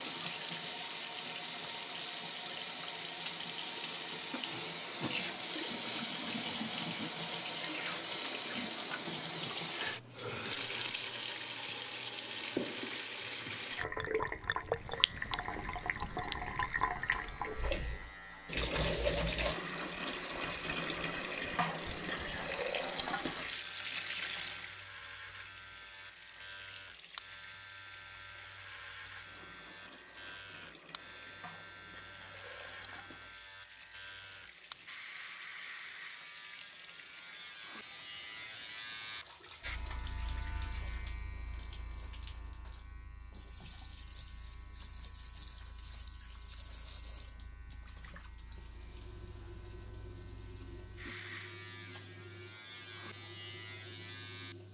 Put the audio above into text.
(no speech)